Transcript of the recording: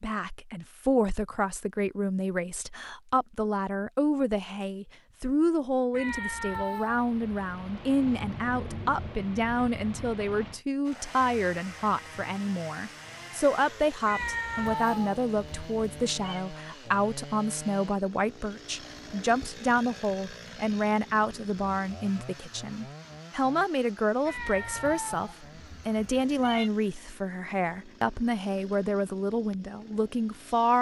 Back and forth across the great room they raced, up the ladder, over the hay, through the hole into the stable, round and round, in and out, up and down, until they were too tired and hot for any more. So up they hopped, and without another look towards the shadow, out on the snow by the white birch, jumped down the hole, and ran out of the barn into the kitchen. Helma made a girdle of brakes for herself, and a dandelion wreath for her hair, up in the hay where there was a little window, looking far